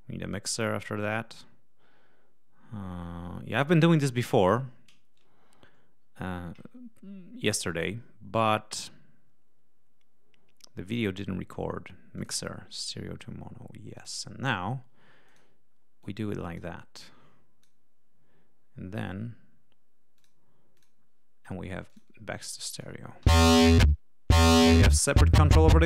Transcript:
We need a mixer after that. Yeah, I've been doing this before, yesterday, but the video didn't record. Mixer, stereo to mono, yes. And now we do it like that. And then, we have backs to stereo. We have separate control over